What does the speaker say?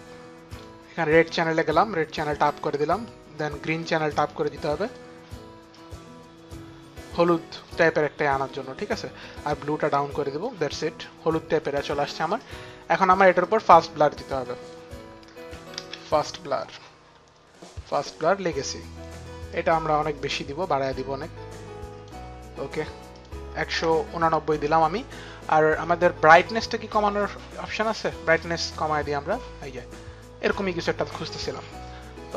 এখানে রেড চ্যানেলে গেলাম, রেড চ্যানেল ট্যাপ করে দিলাম, দেন গ্রিন চ্যানেল ট্যাপ করে দিতে হবে হলুদ টাইপের একটা আনার জন্য, ঠিক আছে। আর ব্লুটা ডাউন করে দেবো, দ্যাটস ইট। হলুদ টাইপের চলে আসছে আমার। এখন আমার এটার উপর ফার্স্ট ব্লার দিতে হবে, ফার্স্ট ব্লার লেগেসি। এটা আমরা অনেক বেশি দিব, বাড়ায় দিব অনেক। ওকে, 189 দিলাম আমি। আর আমাদের ব্রাইটনেসটা কি কমানোর অপশন আছে? ব্রাইটনেস কমায় দিই আমরা, এই যে এরকমই কিছু একটা খুঁজতেছিলাম।